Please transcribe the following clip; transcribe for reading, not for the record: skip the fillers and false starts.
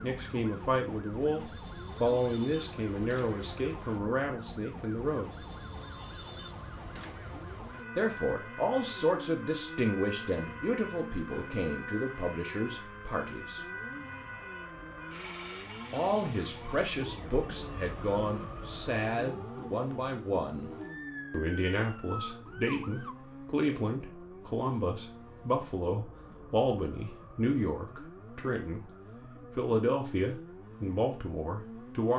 Next came a fight with a wolf. Following this came a narrow escape from a rattlesnake in the road. Therefore, all sorts of distinguished and beautiful people came to the publisher's parties. All his precious books had gone sad, one by one, to Indianapolis, Dayton, Cleveland, Columbus, Buffalo, Albany, New York, Trenton, Philadelphia, and Baltimore, to